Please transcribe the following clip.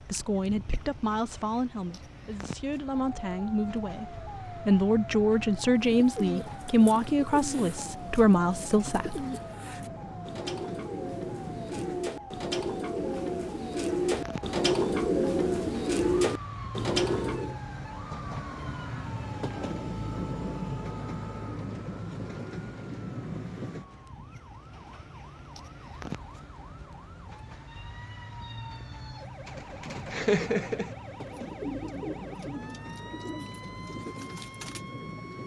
Gascoigne had picked up Myles' fallen helmet as the Sieur de la Montagne moved away, and Lord George and Sir James Lee came walking across the lists to where Myles still sat.